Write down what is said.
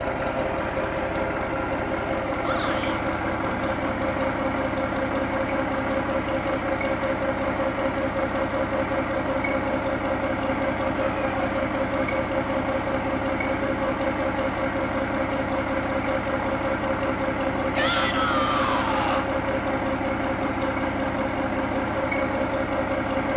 (no speech)